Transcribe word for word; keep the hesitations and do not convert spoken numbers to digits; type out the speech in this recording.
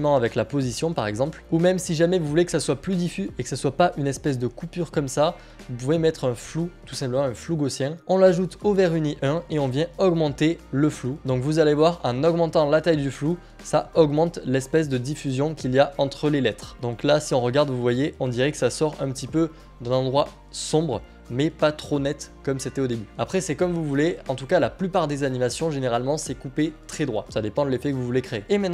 avec la position par exemple, ou même si jamais vous voulez que ça soit plus diffus et que ça soit pas une espèce de coupure comme ça, vous pouvez mettre un flou, tout simplement un flou gaussien. On l'ajoute au verre uni un et on vient augmenter le flou. Donc vous allez voir, en augmentant la taille du flou, ça augmente l'espèce de diffusion qu'il y a entre les lettres. Donc là, si on regarde, vous voyez, on dirait que ça sort un petit peu d'un endroit sombre, mais pas trop net comme c'était au début. Après, c'est comme vous voulez. En tout cas, la plupart des animations, généralement, c'est coupé très droit. Ça dépend de l'effet que vous voulez créer. Et maintenant,